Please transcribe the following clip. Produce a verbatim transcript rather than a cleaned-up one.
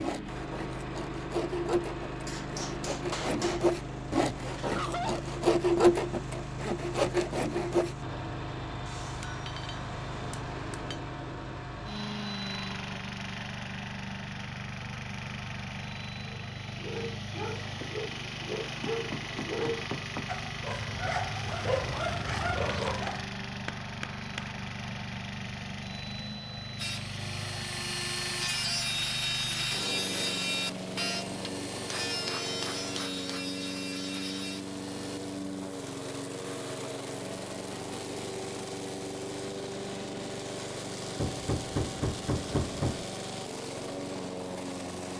(no speech)